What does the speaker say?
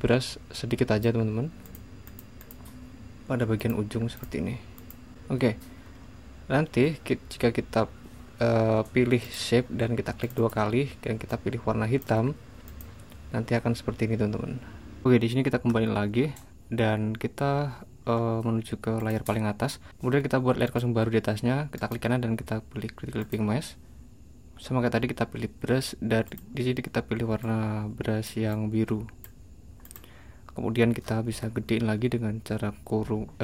beras sedikit aja teman-teman pada bagian ujung seperti ini. Oke, nanti jika kita pilih shape dan kita klik 2 kali dan kita pilih warna hitam, nanti akan seperti ini teman-teman. Oke, di sini kita kembali lagi dan kita menuju ke layar paling atas. Kemudian kita buat layer kosong baru di atasnya, kita klik kanan dan kita pilih clipping mesh. Sama kayak tadi kita pilih brush dan di sini kita pilih warna brush yang biru. Kemudian kita bisa gedein lagi dengan cara